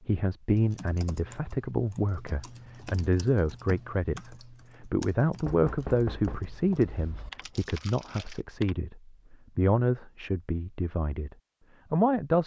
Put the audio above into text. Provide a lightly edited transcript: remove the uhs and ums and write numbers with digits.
He has been an indefatigable worker, and deserves great credit, but without the work of those who preceded him, he could not have succeeded. The honours should be divided. And why it does